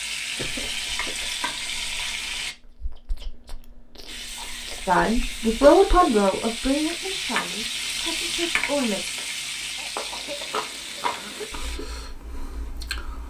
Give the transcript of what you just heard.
Then, with row upon row of brilliant and shiny precious ornaments.